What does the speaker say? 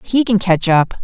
He can catch up.